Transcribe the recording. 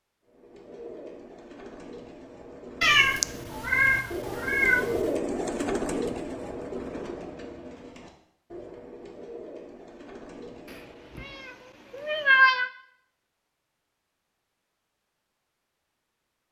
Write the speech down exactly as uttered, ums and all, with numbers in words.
(no speech)